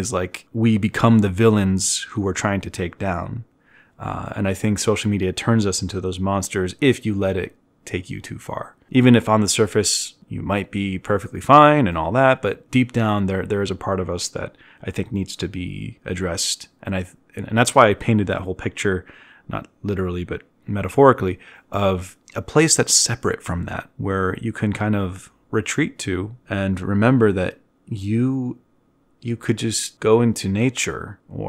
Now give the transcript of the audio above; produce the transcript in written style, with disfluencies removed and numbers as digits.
is like we become the villains who we're trying to take down. And I think social media turns us into those monsters if you let it take you too far. Even if on the surface you might be perfectly fine and all that, but deep down there is a part of us that I think needs to be addressed. And that's why I painted that whole picture, not literally but metaphorically, of a place that's separate from that, where you can kind of retreat to and remember that you could just go into nature or